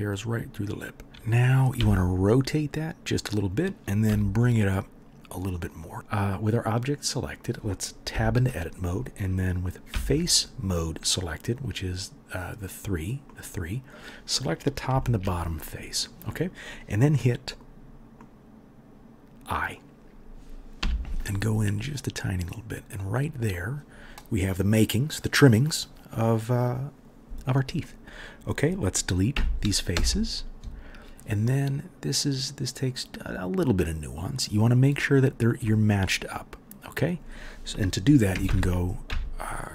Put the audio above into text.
hairs right through the lip. Now you want to rotate that just a little bit and then bring it up a little bit more. With our object selected, let's tab into edit mode, and then with face mode selected, which is the three, select the top and the bottom face, okay? And then hit I and go in just a tiny little bit. And right there we have the makings, the trimmings of our teeth. Okay, let's delete these faces. And then this takes a little bit of nuance. You want to make sure that you're matched up, okay? And to do that, you can go